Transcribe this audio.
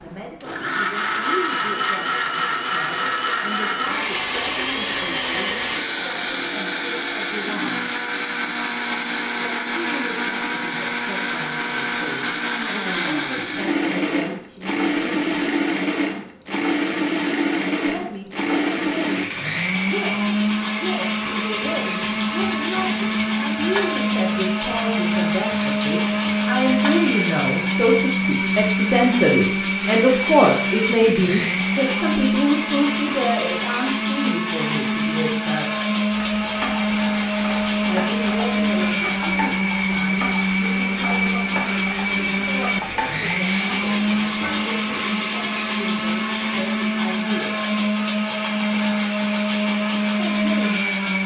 The medical accidentally, and of course it may be that some people will consider it untrue for me to do that.